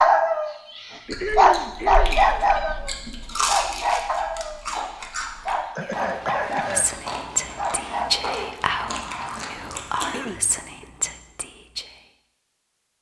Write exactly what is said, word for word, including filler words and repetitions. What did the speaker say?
Listening to D J Owl. You are listening to D J